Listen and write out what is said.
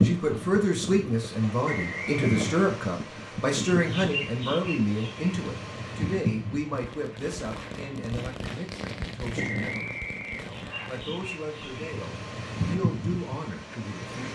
She put further sweetness and body into the stirrup cup by stirring honey and barley meal into it. Today, we might whip this up in an electric mixer to toast your metal. But those who have prevailed will do honor to the